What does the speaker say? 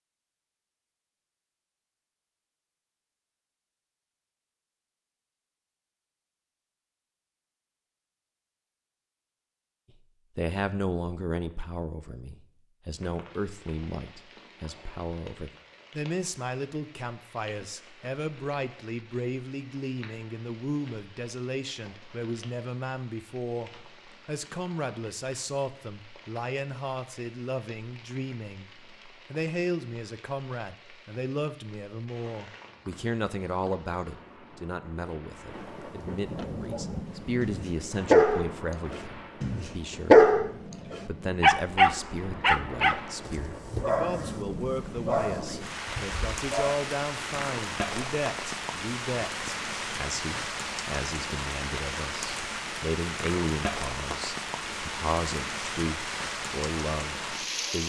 They have no longer any power over me, as no earthly might has power over them. They miss my little campfires, ever brightly, bravely gleaming in the womb of desolation where was never man before. As comradeless I sought them, lion-hearted, loving, dreaming. And they hailed me as a comrade, and they loved me evermore. We care nothing at all about it. Do not meddle with it. Admit no reason. Spirit is the essential point for everything. Be sure. But then is every spirit the right spirit? The gods will work the wires. They've got it all down fine. We bet. As is demanded of us. Made an alien cause. The cause of truth or love.